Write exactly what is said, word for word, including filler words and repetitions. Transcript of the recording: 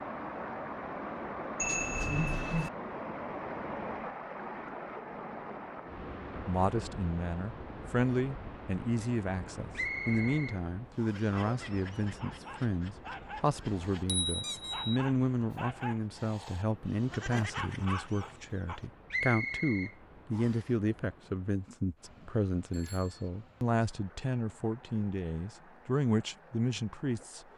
Modest in manner, friendly, and easy of access. In the meantime, through the generosity of Vincent's friends, hospitals were being built. Men and women were offering themselves to help in any capacity in this work of charity. Count, too, began to feel the effects of Vincent's presence in his household. It lasted ten or fourteen days, during which the mission priests